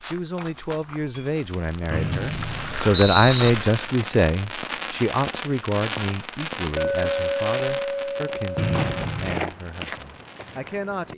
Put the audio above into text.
She was only 12 years of age when I married her, so that I may justly say, she ought to regard me equally as her father, her kinsman, and her husband. I cannot